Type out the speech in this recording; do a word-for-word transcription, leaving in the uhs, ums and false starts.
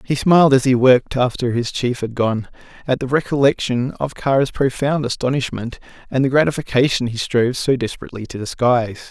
He smiled as he worked after his chief had gone, at the recollection of Kara's profound astonishment and the gratification he strove so desperately to disguise.